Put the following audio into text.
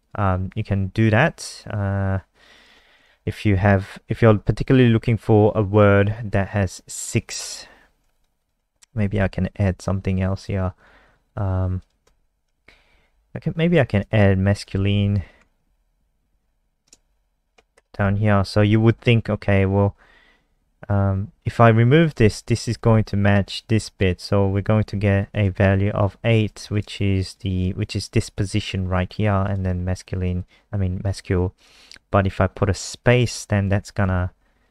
you can do that. If you're particularly looking for a word that has 6, maybe I can add something else here. Maybe I can add masculine down here. So you would think, okay, well, if I remove this is going to match this bit. So we're going to get a value of 8, which is this position right here, and then mascule. But if I put a space, then that's gonna